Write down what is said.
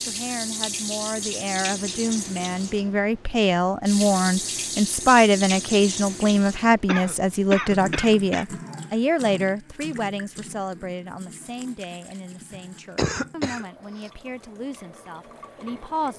Treherne had more the air of a doomed man, being very pale and worn, in spite of an occasional gleam of happiness as he looked at Octavia. A year later, 3 weddings were celebrated on the same day and in the same church. A moment when he appeared to lose himself, and he paused